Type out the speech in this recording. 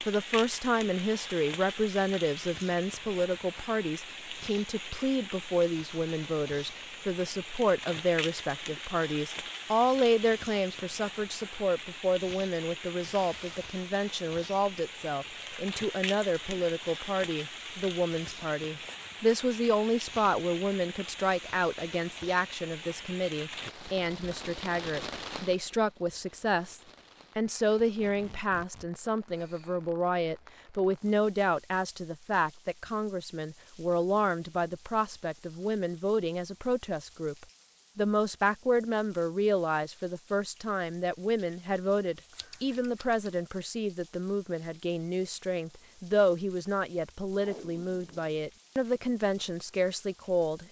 For the first time in history, representatives of men's political parties came to plead before these women voters for the support of their respective parties. All laid their claims for suffrage support before the women, with the result that the convention resolved itself into another political party, the Woman's Party. This was the only spot where women could strike out against the action of this committee and Mr. Taggart. They struck with success, and so the hearing passed in something of a verbal riot, but with no doubt as to the fact that congressmen were alarmed by the prospect of women voting as a protest group. The most backward member realized for the first time that women had voted. Even the president perceived that the movement had gained new strength, though he was not yet politically moved by it. Of the convention scarcely cold,